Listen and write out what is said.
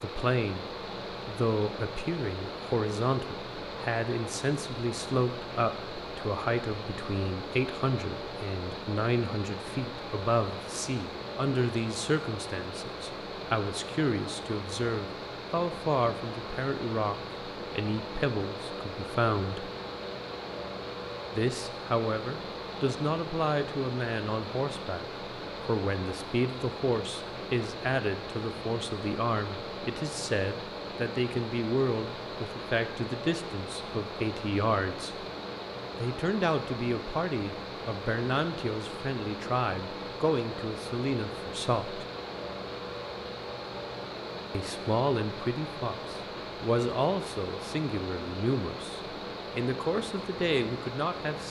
The plain, though appearing horizontal, had insensibly sloped up to a height of between 800 and 900 feet above the sea. Under these circumstances, I was curious to observe how far from the parent rock any pebbles could be found. This, however, does not apply to a man on horseback, for when the speed of the horse is added to the force of the arm, it is said that they can be whirled with effect to the distance of 80 yards. They turned out to be a party of Bernantio's friendly tribe going to a salina for salt. A small and pretty fox was also singularly numerous. In the course of the day we could not have